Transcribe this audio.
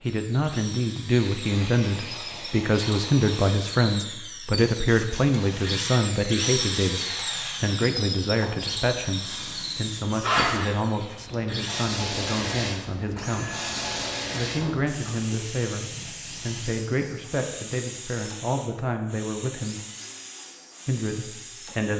He did not indeed do what he intended, because he was hindered by his friends; but it appeared plainly to his son that he hated David, and greatly desired to dispatch him, insomuch that he had almost slain his son with his own hands on his account. The king granted him this favor, and paid great respect to David's parents all the time they were with him. And as